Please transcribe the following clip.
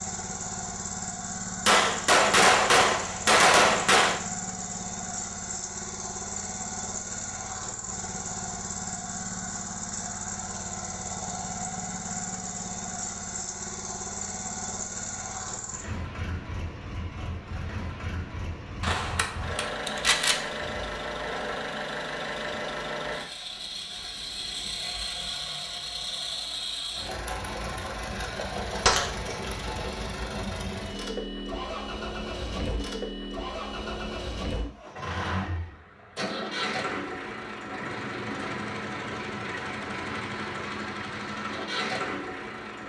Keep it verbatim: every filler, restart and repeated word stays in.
(no speech)